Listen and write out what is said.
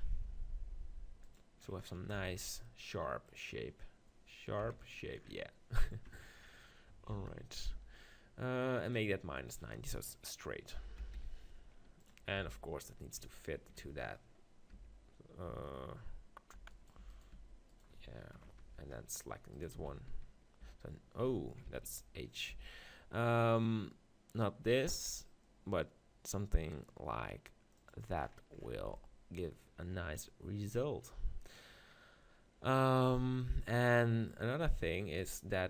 So we have some nice sharp shape. Yeah. All right, and make that -90, so it's straight. And of course that needs to fit to that. Yeah, and then selecting this one. So, oh, that's H. Not this, but something like that will give a nice result. And another thing is that